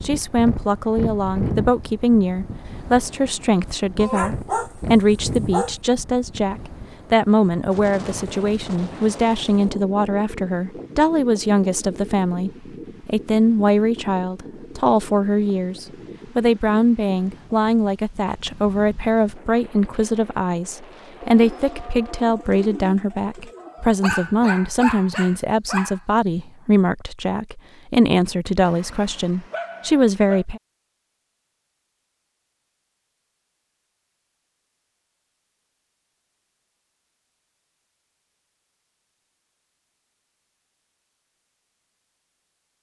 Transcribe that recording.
She swam pluckily along, the boat keeping near, lest her strength should give out, and reached the beach just as Jack, that moment aware of the situation, was dashing into the water after her. Dolly was youngest of the family, a thin, wiry child, tall for her years, with a brown bang lying like a thatch over a pair of bright, inquisitive eyes, and a thick pigtail braided down her back. "Presence of mind sometimes means absence of body," remarked Jack, in answer to Dolly's question. She was very pale.